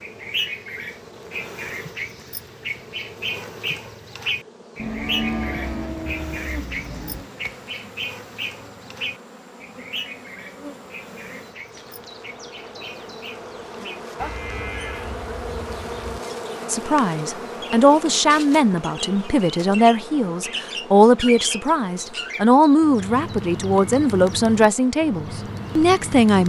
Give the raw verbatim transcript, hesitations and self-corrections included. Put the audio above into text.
Surprise, and all the sham men about him pivoted on their heels. All appeared surprised, and all moved rapidly towards envelopes on dressing tables. Next thing I